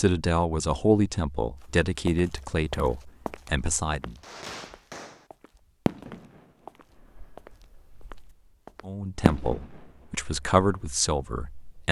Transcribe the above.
citadel was a holy temple dedicated to Cleito and Poseidon. Own temple, which was covered with silver